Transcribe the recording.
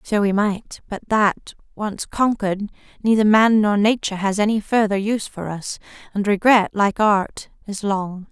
So we might, but that, once conquered, neither man nor nature has any further use for us, and regret, like art, is long.